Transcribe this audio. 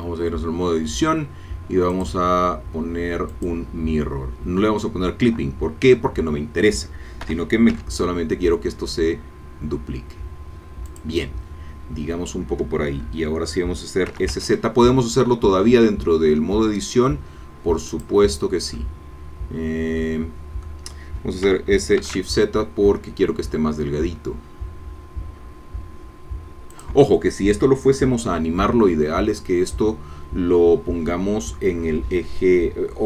Vamos a irnos al modo edición y vamos a poner un mirror. No le vamos a poner clipping. ¿Por qué? Porque no me interesa, sino que solamente quiero que esto se duplique. Bien, digamos un poco por ahí. Y ahora sí vamos a hacer SZ. ¿Podemos hacerlo todavía dentro del modo edición? Por supuesto que sí. Vamos a hacer ese Shift Z porque quiero que esté más delgadito. Ojo, que si esto lo fuésemos a animar, lo ideal es que esto lo pongamos en el eje